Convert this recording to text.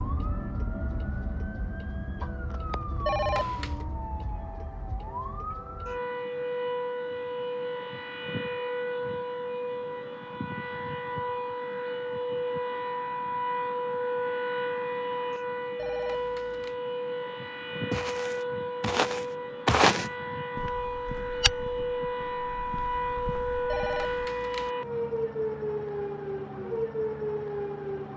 (no speech)